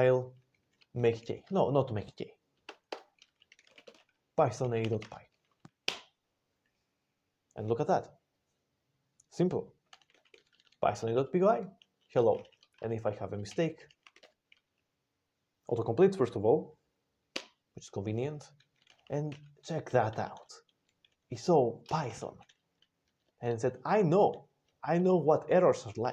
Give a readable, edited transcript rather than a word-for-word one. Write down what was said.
mehkej. No, not mehkej. Python.a.py. And look at that. Simple. Python.py. Hello. And if I have a mistake, autocomplete first of all, which is convenient. And check that out. He saw Python and said, I know what errors are like.